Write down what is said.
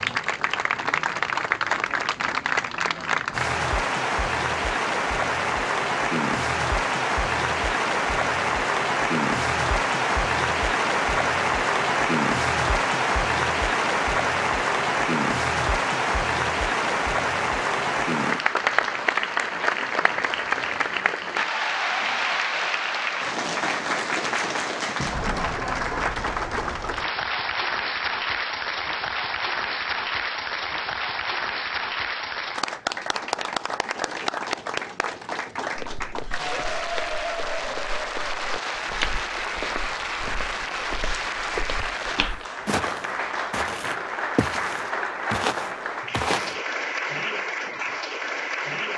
(no speech)